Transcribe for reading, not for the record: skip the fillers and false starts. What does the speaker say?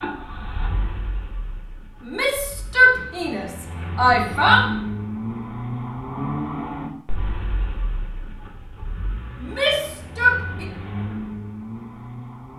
Mr. Penis, I found...